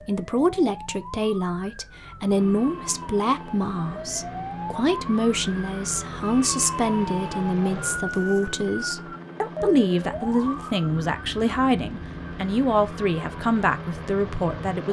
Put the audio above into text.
In the broad electric daylight, an enormous black mass, quite motionless, hung suspended in the midst of the waters. I don't believe that the little thing was actually hiding, and you all three have come back with the report that it was